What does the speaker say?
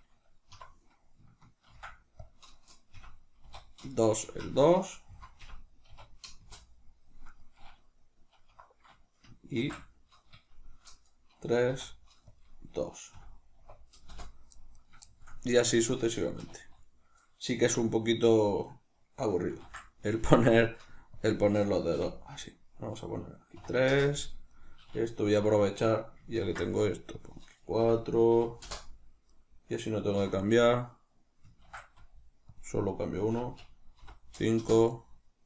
2, el 2. Y 3, 2. Y así sucesivamente. Sí que es un poquito aburrido el poner los dedos así. Vamos a poner aquí 3. Esto voy a aprovechar, ya que tengo esto. 4. Y así no tengo que cambiar. Solo cambio 1. 5,